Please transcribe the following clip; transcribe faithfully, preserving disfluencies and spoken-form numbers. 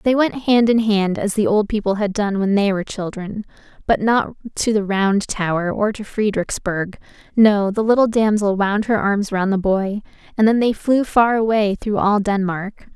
They went hand in hand as the old people had done when they were children, but not to the Round Tower or to Friedrichsburg. No, the little damsel wound her arms round the boy, and then they flew far away through all Denmark.